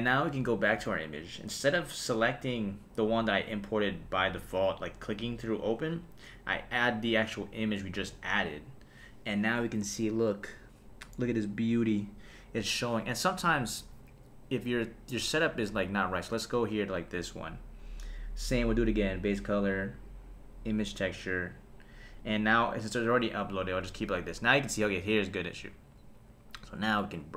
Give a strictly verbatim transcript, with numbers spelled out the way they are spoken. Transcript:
Now we can go back to our image. Instead of selecting the one that I imported by default, like clicking through open, I add the actual image we just added. And now we can see, look, look at this beauty. It's showing. And sometimes if your your setup is like not right, so let's go here to like this one. Same, we'll do it again, base color, image texture. And now since it's already uploaded, I'll just keep it like this. Now you can see, okay, here's good issue. So now we can